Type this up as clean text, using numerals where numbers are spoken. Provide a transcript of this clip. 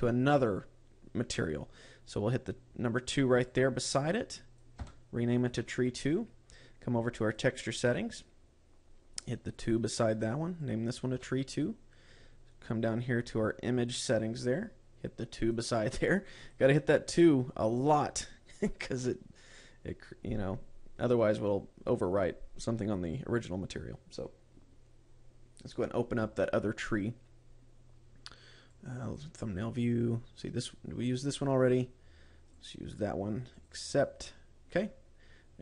to another material. So we'll hit the number 2 right there beside it, rename it to tree 2, come over to our texture settings, hit the 2 beside that one, name this one a tree 2, come down here to our image settings there, hit the 2 beside there. Got to hit that 2 a lot because it you know, otherwise we'll overwrite something on the original material. So let's go ahead and open up that other tree. Thumbnail view. See this? We used this one already. Let's use that one. Accept. Okay.